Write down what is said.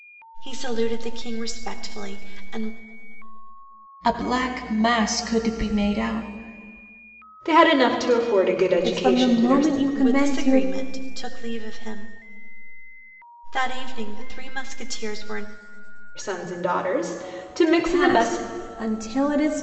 He saluted the king respectfully, and a black mass could be made out. They had enough to afford a good education. From the moment you commenced this agreement, took leave of him. That evening, the 3 musketeers were sons and daughters to mix in the best until it is